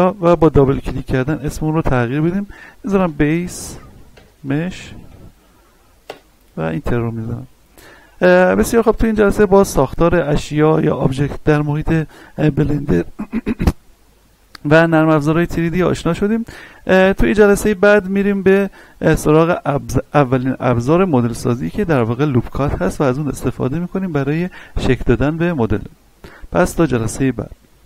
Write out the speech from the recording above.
و با دابل کلیک کردن اسممون رو تغییر بدیم. میذارم بیس مش و اینتر رو میذارم. بسیار خب، تو این جلسه با ساختار اشیا یا آبجکت در محیط بلندر و نرم افزارهای 3D آشنا شدیم. توی جلسه بعد میریم به سراغ اولین ابزار مدل سازی که در واقع لوپ کات هست و از اون استفاده میکنیم برای شکل دادن به مدل. پس تا جلسه بعد.